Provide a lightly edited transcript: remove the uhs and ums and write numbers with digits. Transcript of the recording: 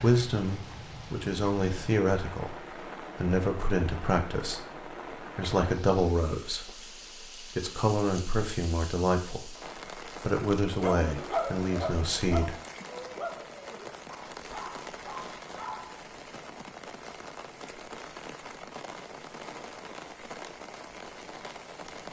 Wisdom which is only theoretical and never put into practice is like a double rose. Its color and perfume are delightful, but it withers away and leaves no seed.